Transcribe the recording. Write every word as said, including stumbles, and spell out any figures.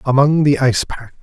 Among the ice pack.